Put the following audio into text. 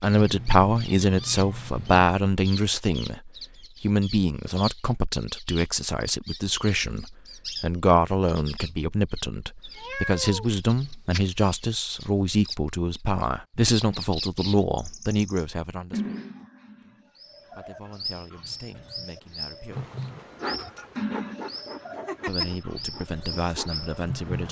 Unlimited power is in itself a bad and dangerous thing. Human beings are not competent to exercise it with discretion, and God alone can be omnipotent, because his wisdom and his justice are always equal to his power. This is not the fault of the law. The Negroes have it understood, but they voluntarily abstain from making their appearance, so unable to prevent a vast number of anti-British